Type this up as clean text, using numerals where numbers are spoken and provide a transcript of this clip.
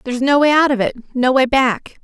There's no way out of it, no way back.